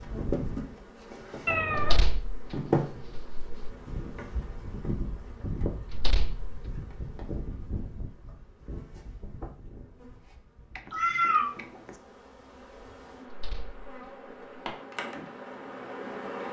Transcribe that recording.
(no speech)